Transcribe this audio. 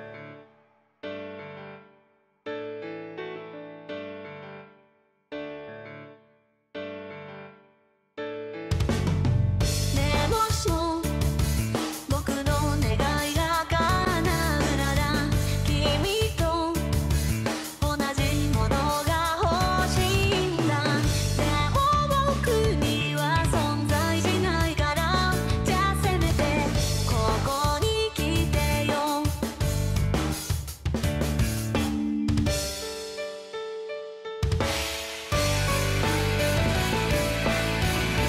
(no speech)